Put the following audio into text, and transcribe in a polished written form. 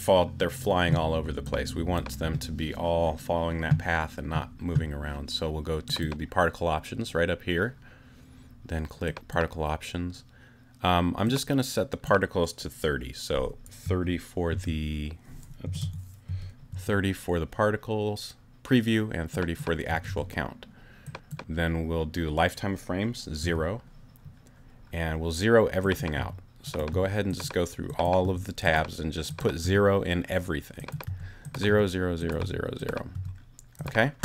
they're flying all over the place. We want them to be all following that path and not moving around. So we'll go to the particle options right up here, then click particle options. I'm just going to set the particles to 30. So 30 for the 30 for the particles preview and 30 for the actual count. Then we'll do lifetime of frames 0, and we'll zero everything out. So go ahead and just go through all of the tabs and just put 0 in everything. 0, 0, 0, 0, 0. Okay?